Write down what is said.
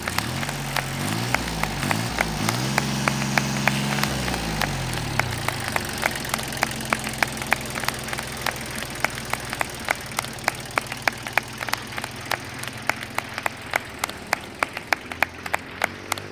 (no speech)